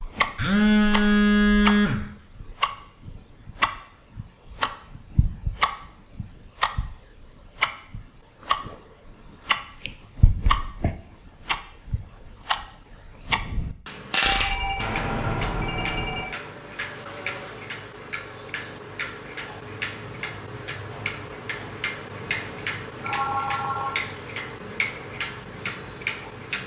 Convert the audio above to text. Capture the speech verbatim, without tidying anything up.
(no speech)